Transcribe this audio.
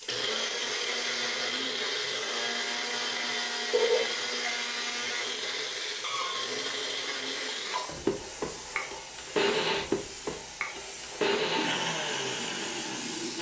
(no speech)